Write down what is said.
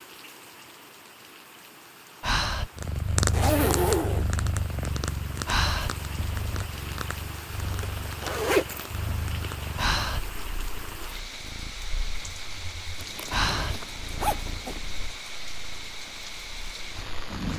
(no speech)